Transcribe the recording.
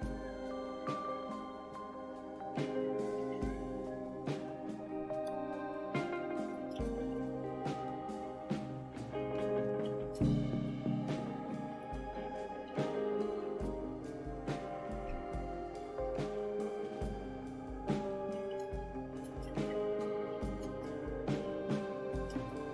(no speech)